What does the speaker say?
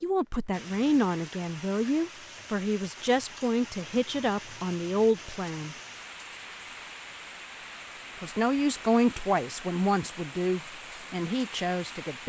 You won't put that rein on again, will you? For he was just going to hitch it up on the old plan. 'Twas no use going twice when once would do, and he chose to get